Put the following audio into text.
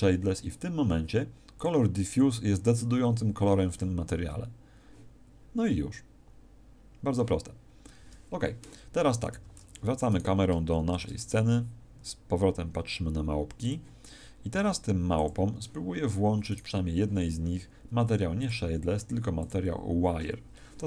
shadeless i w tym momencie kolor diffuse jest decydującym kolorem w tym materiale. No i już. Bardzo proste. Ok, teraz tak. Wracamy kamerą do naszej sceny. Z powrotem patrzymy na małpki. I teraz tym małpom spróbuję włączyć przynajmniej jednej z nich materiał nie shadeless, tylko materiał wire.